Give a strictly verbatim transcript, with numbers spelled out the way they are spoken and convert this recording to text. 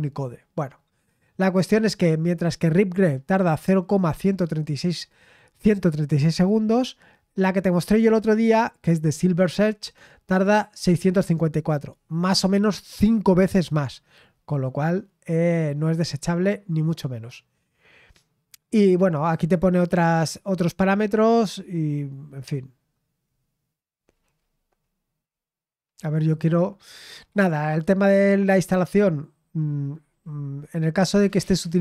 Unicode. Bueno, la cuestión es que mientras que RipGrep tarda cero coma ciento treinta y seis segundos, la que te mostré yo el otro día, que es de Silver Search, tarda seiscientos cincuenta y cuatro, más o menos cinco veces más, con lo cual eh, no es desechable ni mucho menos. Y bueno, aquí te pone otras, otros parámetros y en fin. A ver, yo quiero... Nada, el tema de la instalación, mmm, en el caso de que estés utilizando